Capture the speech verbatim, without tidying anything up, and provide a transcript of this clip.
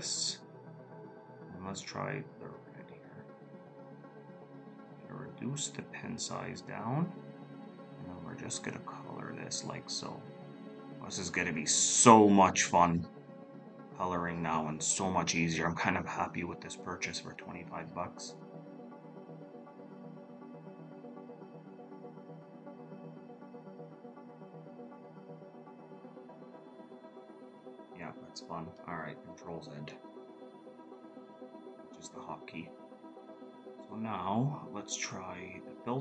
this. Let's try the red here. Reduce the pen size down, and then we're just gonna color this like so. This is gonna be so much fun coloring now and so much easier. I'm kind of happy with this purchase for twenty-five bucks. Yeah, that's fun. Alright, Control Z, which is the hotkey. So now let's try the filter.